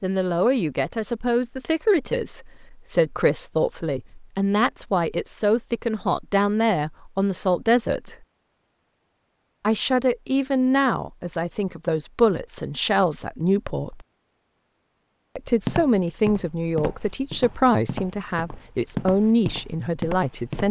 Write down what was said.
Then the lower you get, I suppose, the thicker it is, said Chris thoughtfully. And that's why it's so thick and hot down there on the salt desert. I shudder even now as I think of those bullets and shells at Newport. I expected so many things of New York that each surprise seemed to have its own niche in her delighted sense.